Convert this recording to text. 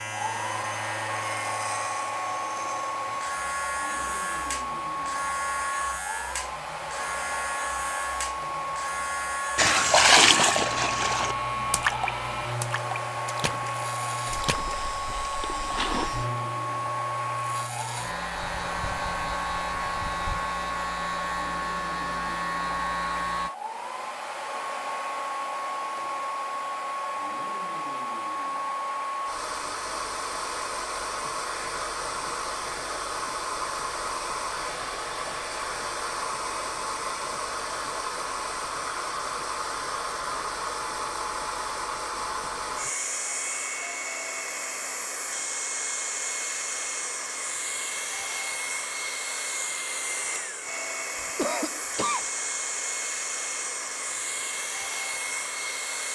(no speech)